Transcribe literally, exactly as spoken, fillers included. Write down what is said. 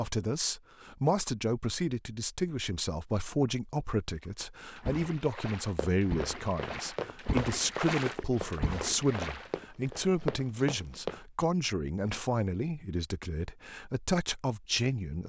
After this, Master Joe proceeded to distinguish himself by forging opera tickets and even documents of various kinds, indiscriminate pilfering and swindling, interpreting visions, conjuring, and finally, it is declared, a touch of genuine